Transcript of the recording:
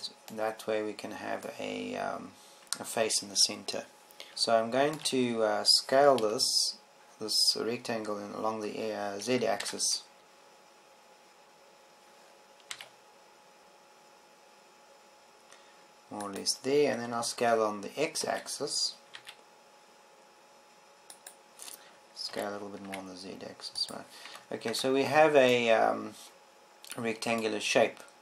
That way we can have a face in the center. So I'm going to scale this rectangle along the Z-axis. More or less there, and then I'll scale on the X-axis. Scale a little bit more on the Z-axis, right? Okay, so we have a rectangular shape.